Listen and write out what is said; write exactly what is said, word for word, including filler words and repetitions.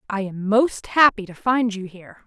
I am most happy to find you here.